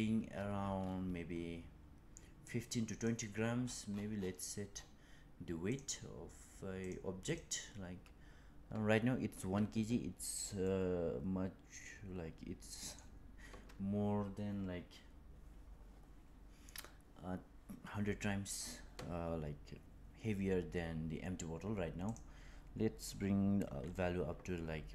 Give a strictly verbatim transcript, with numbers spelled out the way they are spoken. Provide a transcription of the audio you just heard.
around maybe fifteen to twenty grams. Maybe let's set the weight of a object. Like uh, right now it's one kilogram. It's uh, much like it's more than like uh, one hundred times uh, like heavier than the empty bottle right now. Let's bring the value up to like